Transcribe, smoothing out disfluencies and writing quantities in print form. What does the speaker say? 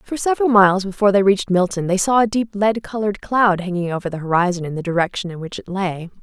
For several miles before they reached Milton, they saw a deep lead-colored cloud hanging over the horizon in the direction in which it lay.